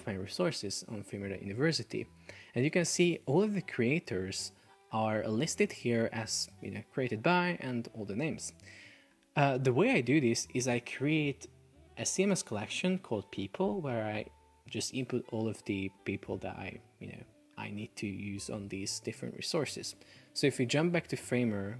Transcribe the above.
find resources on Fimmerda University. And you can see all of the creators are listed here as, created by and all the names. The way I do this is I create a CMS collection called people, where I just input all of the people that I need to use on these different resources. So if we jump back to Framer,